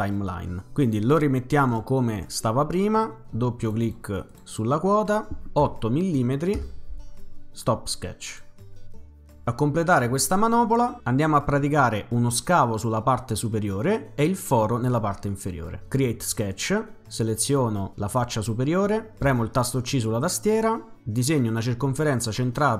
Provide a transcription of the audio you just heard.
timeline. Quindi lo rimettiamo come stava prima, doppio clic sulla quota, 8 mm, stop sketch. A completare questa manopola andiamo a praticare uno scavo sulla parte superiore e il foro nella parte inferiore. Create sketch, seleziono la faccia superiore, premo il tasto C sulla tastiera, disegno una circonferenza centrata